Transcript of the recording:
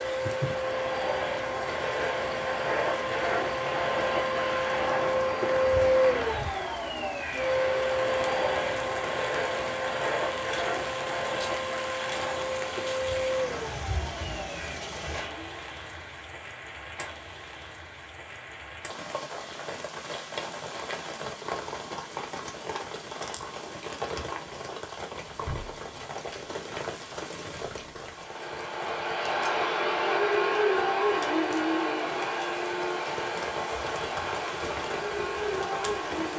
(no speech)